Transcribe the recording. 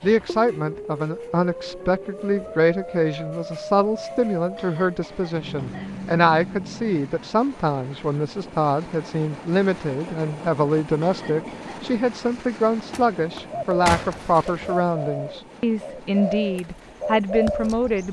The excitement of an unexpectedly great occasion was a subtle stimulant to her disposition, and I could see that sometimes when Mrs. Todd had seemed limited and heavily domestic, she had simply grown sluggish for lack of proper surroundings. These, indeed, had been promoted